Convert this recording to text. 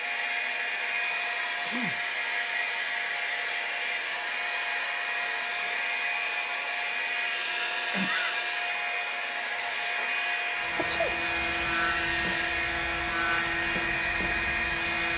(no speech)